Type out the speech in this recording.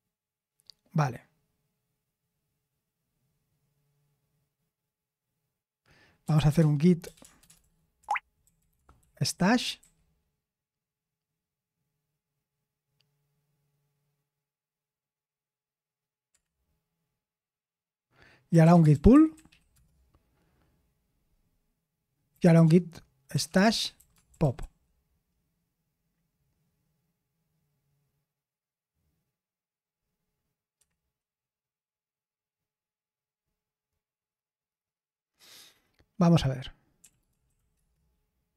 Vale. Vamos a hacer un git stash. Y ahora un git pull. Y ahora un git stash pop. Vamos a ver.